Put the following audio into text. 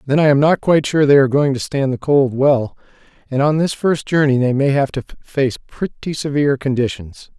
then I am not quite sure they are going to stand the cold well, and on this first journey they may have to face pretty severe conditions.